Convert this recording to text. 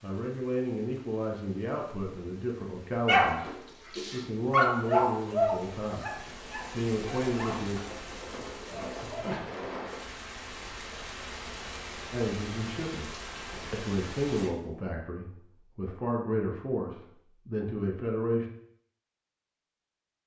By regulating and equalizing the output of the different localities, we can run more nearly full time. Being acquainted with the... Packages and shipping. To a single local factory with far greater force than to a federation.